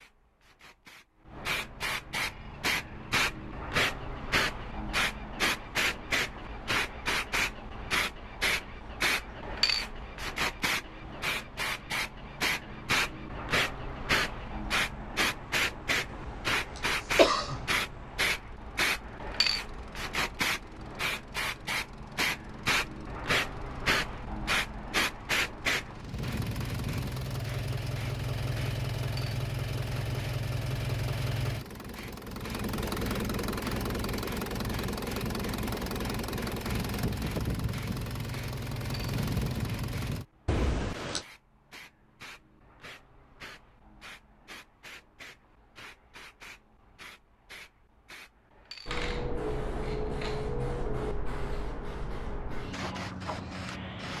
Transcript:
(no speech)